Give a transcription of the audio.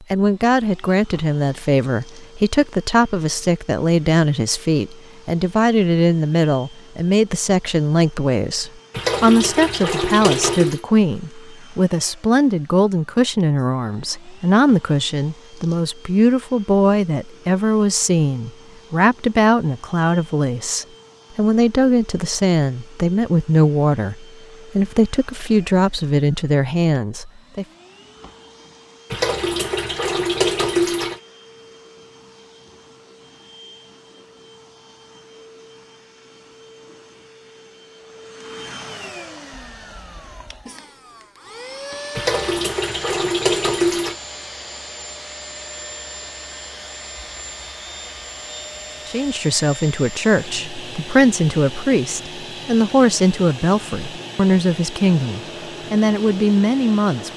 And when God had granted him that favor, he took the top of a stick that lay down at his feet, and divided it in the middle, and made the section lengthways. On the steps of the palace stood the queen, with a splendid golden cushion in her arms, and on the cushion the most beautiful boy that ever was seen, wrapped about in a cloud of lace. And when they dug into the sand, they met with no water, and if they took a few drops of it into their hands, changed herself into a church, the prince into a priest, and the horse into a belfry, corners of his kingdom, and that it would be many months